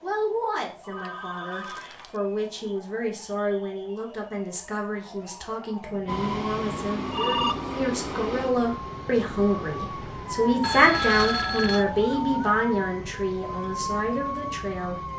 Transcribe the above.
Well, what? Said my father, for which he was very sorry when he looked up and discovered he was talking to an enormous and very fierce gorilla, very hungry. So he sat down under a baby banyan tree on the side of the trail